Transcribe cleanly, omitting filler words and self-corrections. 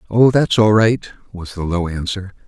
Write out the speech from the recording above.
"Oh, that's all right," was the low answer.